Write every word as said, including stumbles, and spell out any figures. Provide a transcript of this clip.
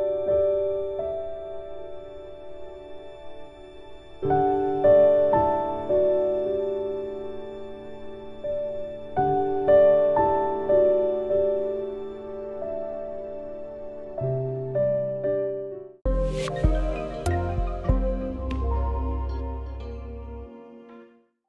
(no speech)